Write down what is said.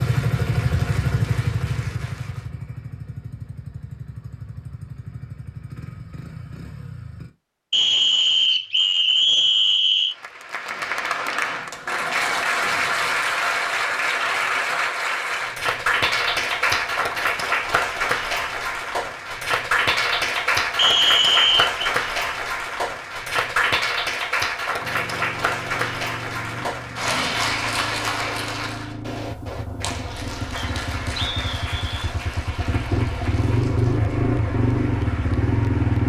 (no speech)